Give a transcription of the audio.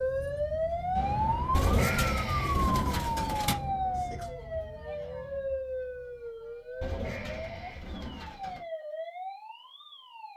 (no speech)